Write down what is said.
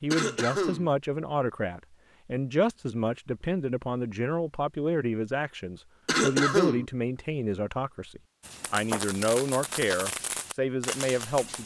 He was just as much of an autocrat, and just as much dependent upon the general popularity of his actions for the ability to maintain his autocracy. I neither know nor care, save as it may have helped to